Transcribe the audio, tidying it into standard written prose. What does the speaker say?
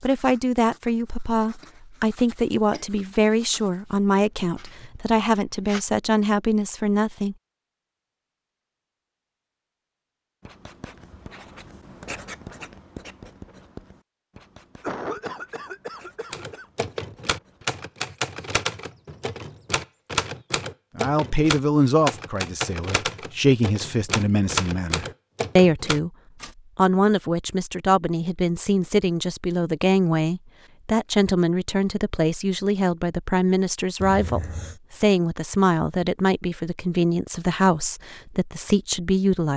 But if I do that for you, Papa, I think that you ought to be very sure on my account that I haven't to bear such unhappiness for nothing. I'll pay the villains off, cried the sailor, shaking his fist in a menacing manner. A day or two, on one of which Mr. Daubeny had been seen sitting just below the gangway, that gentleman returned to the place usually held by the Prime Minister's rival, saying with a smile that it might be for the convenience of the house that the seat should be utilized.